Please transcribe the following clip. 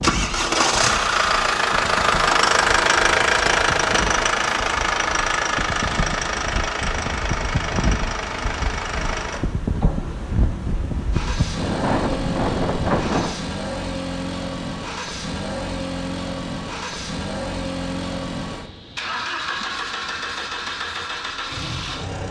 (no speech)